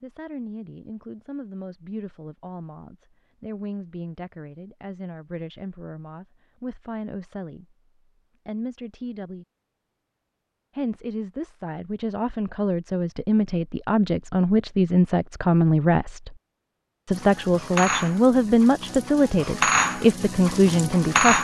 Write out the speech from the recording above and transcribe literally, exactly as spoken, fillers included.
The Saturniidae include some of the most beautiful of all moths, their wings being decorated, as in our British Emperor moth, with fine ocelli. And Mister T W Hence it is this side which is often colored so as to imitate the objects on which these insects commonly rest. The sexual selection will have been much facilitated, if the conclusion can be trusted.